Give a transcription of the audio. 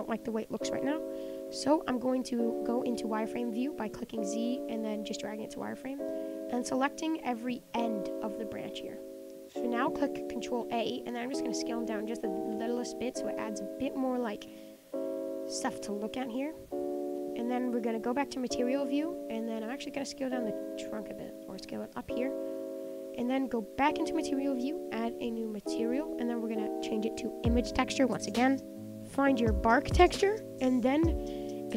don't like the way it looks right now. So I'm going to go into wireframe view by clicking Z and then just dragging it to wireframe and selecting every end of the branch here. So now click Control A, and then I'm just going to scale them down just the littlest bit so it adds a bit more like stuff to look at here. And then we're going to go back to material view, and then I'm actually going to scale down the trunk a bit, or scale it up here. And then go back into material view, add a new material, and then we're going to change it to image texture once again. Find your bark texture, and then